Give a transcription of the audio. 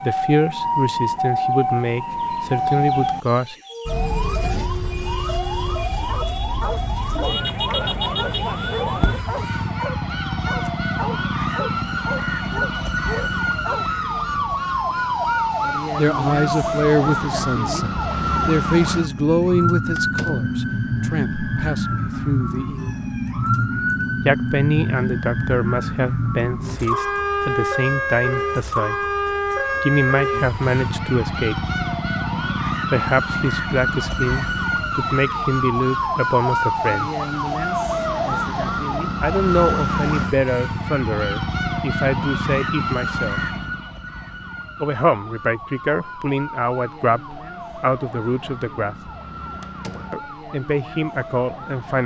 The fierce resistance he would make certainly would cause their eyes aflare with the sunset, their faces glowing with its colors, tramp past me through the evening. Jack Penny and the doctor must have been seized at the same time as I. Jimmy might have managed to escape. Perhaps his black skin could make him be looked upon as a friend. I don't know of any better thunderer, if I do say it myself. "Over home," replied Creaker, pulling a white grub out of the roots of the grass, "and pay him a call and find